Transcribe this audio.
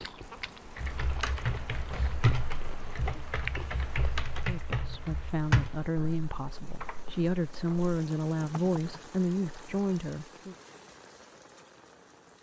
Smith found it utterly impossible. She uttered some words in a loud voice, and the youth joined her.